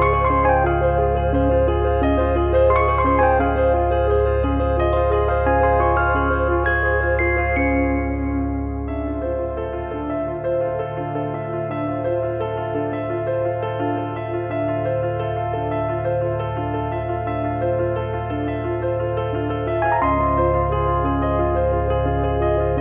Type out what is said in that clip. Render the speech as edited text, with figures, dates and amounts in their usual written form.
(no speech)